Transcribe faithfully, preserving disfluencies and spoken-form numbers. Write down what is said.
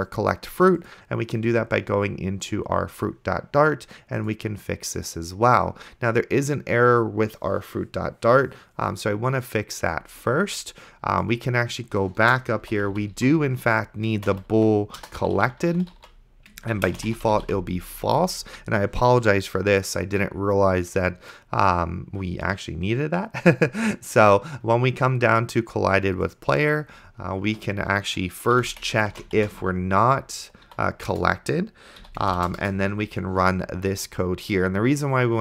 collect fruit, and we can do that by going into our fruit.dart, and we can fix this as well. Now there is an error with our fruit.dart, um, so I want to fix that first. Um, we can actually go back up here. We do in fact need the bool collected, and by default it'll be false, and I apologize for this. I didn't realize that um, we actually needed that. So when we come down to collided with player, uh, we can actually first check if we're not uh, collected, um, and then we can run this code here. And the reason why we